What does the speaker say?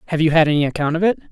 Have you had any account of it?